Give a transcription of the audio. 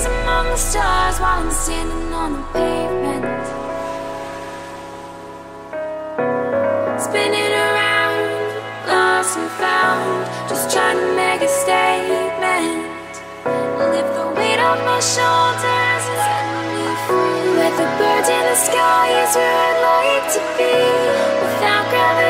among the stars while I'm standing on the pavement, spinning around, lost and found, just trying to make a statement. Lift the weight off my shoulders and set me free. With the birds in the sky is where I'd like to be, without gravity.